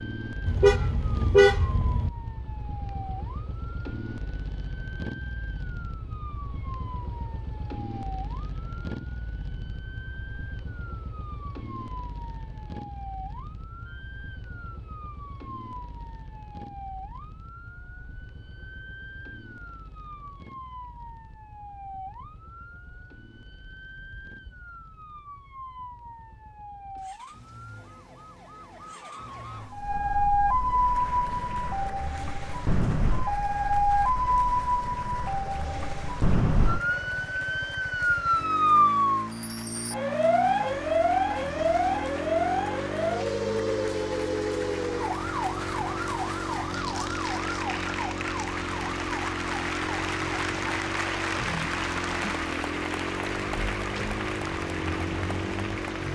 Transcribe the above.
(no speech)